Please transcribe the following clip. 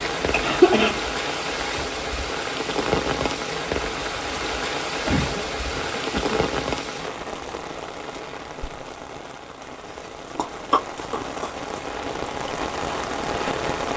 (no speech)